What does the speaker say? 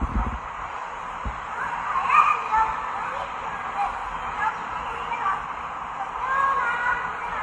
(no speech)